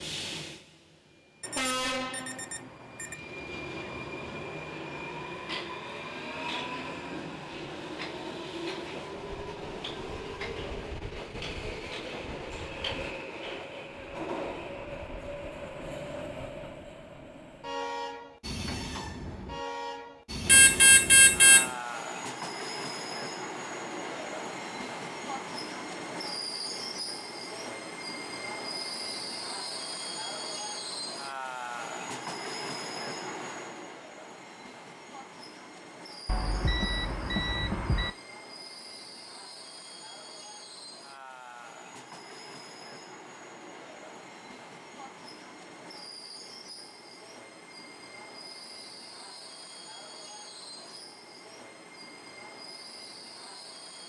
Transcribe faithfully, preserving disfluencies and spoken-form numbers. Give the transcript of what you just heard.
(no speech)